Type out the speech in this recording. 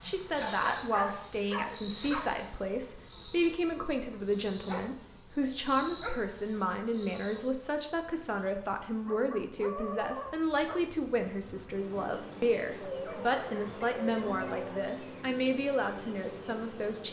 She said that, while staying at some seaside place, they became acquainted with a gentleman, whose charm of person, mind, and manners was such that Cassandra thought him worthy to possess and likely to win her sister's love. But in a slight memoir like this, I may be allowed to note some of those